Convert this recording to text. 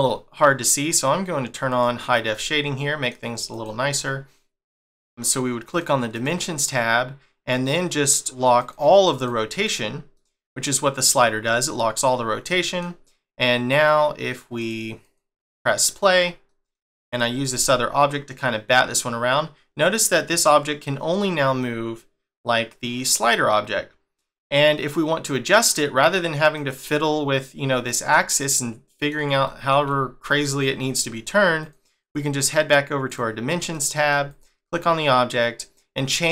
a little hard to see, so I'm going to turn on high def shading here, make things a little nicer. So we would click on the Dimensions tab and then just lock all of the rotation, which is what the slider does. It locks all the rotation. And now if we press play, and I use this other object to kind of bat this one around, notice that this object can only now move like the slider object. And if we want to adjust it, rather than having to fiddle with, this axis and figuring out however crazily it needs to be turned, we can just head back over to our Dimensions tab, click on the object, and change